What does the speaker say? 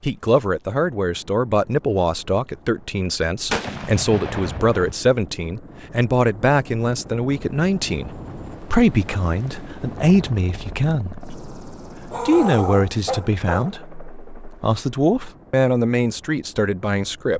Pete Glover at the hardware store bought Nippewa stock at 13 cents and sold it to his brother at 17 and bought it back in less than a week at 19. Pray be kind and aid me if you can. Do you know where it is to be found? Asked the dwarf. Man on the main street started buying scrip.